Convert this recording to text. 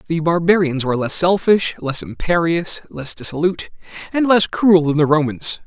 The barbarians were less selfish, less imperious, less dissolute, and less cruel than the Romans.